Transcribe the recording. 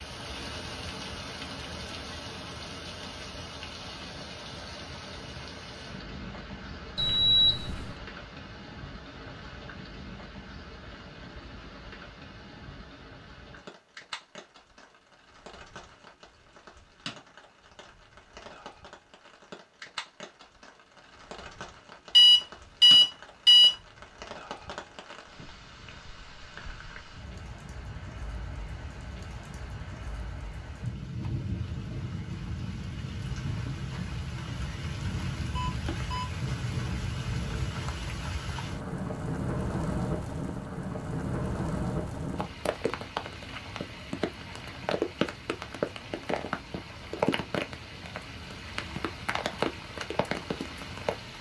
(no speech)